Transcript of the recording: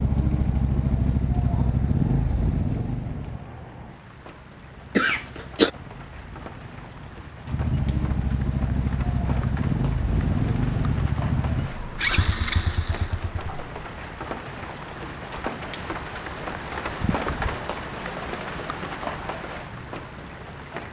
(no speech)